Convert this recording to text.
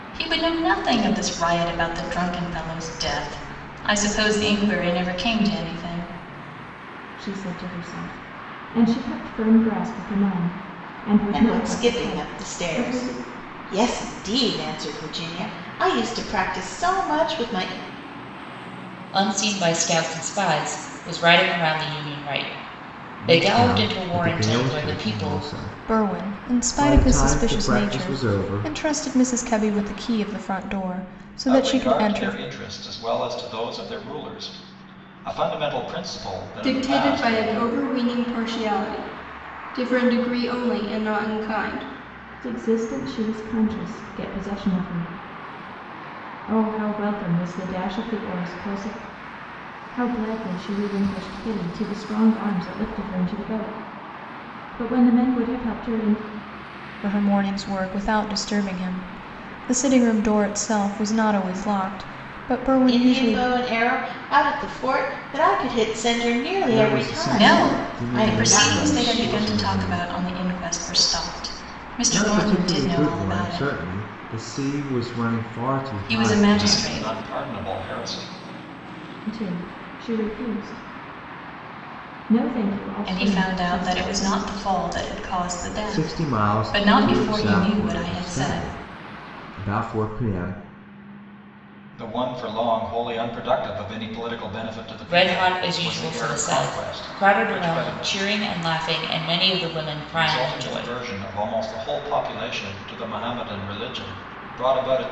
He would know nothing of this riot about the drunken fellow's death. I suppose the inquiry never came to anything, she said to herself, and she kept firm grasp of the nun, and went skipping up the stairs. Yes, indeed, answered Virginia. I used to practice so much with my... Unseen by scouts and spies, was riding around the Union right. They galloped into a Warrington where the people... Berwin, in spite of his suspicious nature, entrusted Mrs. Kebby with the key of the front door, so that she could enter. Their interests as well as to those of their rulers. A fundamental principle that dictated by an overweening partiality, differ in degree only and not in kind. The existence she was conscious get possession of her. Oh, how welcome was the dash of the oars close up. How gladly she relinquished Kitty to the strong arms that lifted her into the boat. But when the men would have helped her in for her morning's work without disturbing him, the sitting-room door itself was not always locked, but Berwin usually... bow and arrow out at the fort that I could hit Cinder nearly every time. No! The proceedings they had begun to talk about on the inquest were stopped. Mr. Thornton did know all about it. Certainly, the sea was running far too high. He was a magistrate. Unpardonable heresy. Until she refused. No, thank you. And he found out that it was not the fall that had caused the death. 60 miles. But not before he knew what I had said. About 4 p.m. The one for long, wholly unproductive of any political benefit to the people. Red hot as usual for the South, crowded around, cheering and laughing, and many of the women crying with joy. The conversion of almost the whole population to the Mohammedan religion brought about a